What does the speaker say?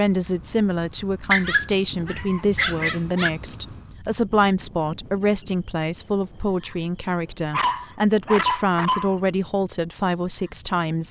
renders it similar to a kind of station between this world and the next. A sublime spot, a resting place full of poetry and character, and at which France had already halted 5 or 6 times.